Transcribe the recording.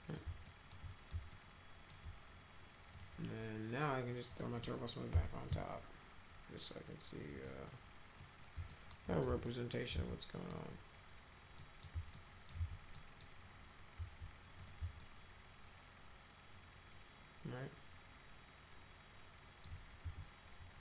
And then now I can just throw my turbo swing back on top, just so I can see kind of representation of what's going on. Right.